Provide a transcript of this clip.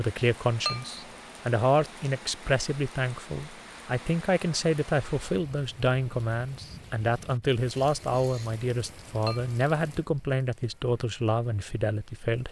with a clear conscience, and a heart inexpressibly thankful. I think I can say that I fulfilled those dying commands, and that until his last hour my dearest father never had to complain that his daughter's love and fidelity failed him.